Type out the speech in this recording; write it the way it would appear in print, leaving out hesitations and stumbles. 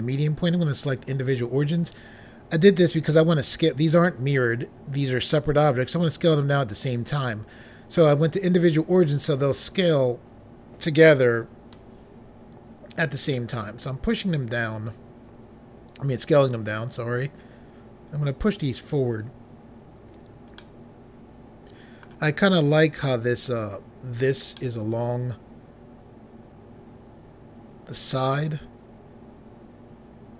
median point. I'm going to select individual origins. I did this because I want to scale. These aren't mirrored. These are separate objects. I want to scale them now at the same time. So I went to individual origins so they'll scale together at the same time. So I'm pushing them down. I mean, scaling them down, sorry. I'm going to push these forward. I kind of like how this is along the side.